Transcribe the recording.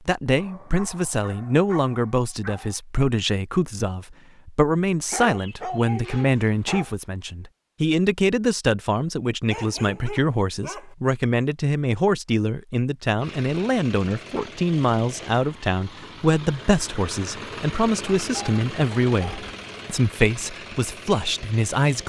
That day, Prince Vasily no longer boasted of his protege Kutuzov, but remained silent when the commander-in-chief was mentioned. He indicated the stud farms at which Nicholas might procure horses, recommended to him a horse dealer in the town and a landowner 14 miles out of town who had the best horses, and promised to assist him in every way. His face was flushed and his eyes